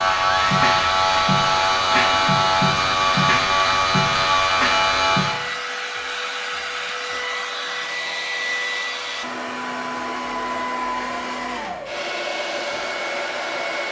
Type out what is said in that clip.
(no speech)